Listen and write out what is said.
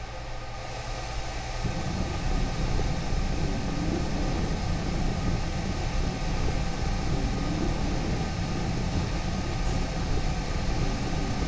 (no speech)